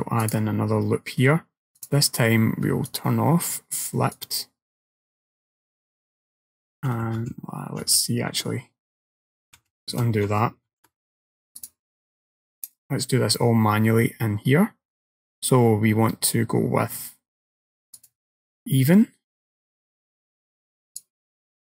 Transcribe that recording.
We'll add in another loop here. This time we'll turn off flipped. And let's see actually. Let's undo that. Let's do this all manually in here. So we want to go with even.